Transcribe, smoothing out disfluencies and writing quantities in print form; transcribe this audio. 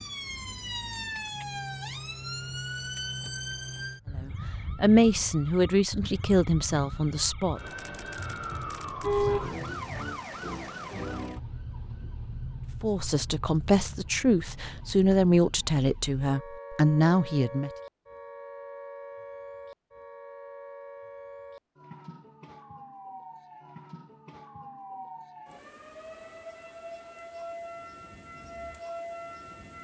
A mason who had recently killed himself on the spot. Forced us to confess the truth sooner than we ought to tell it to her, and now he admitted.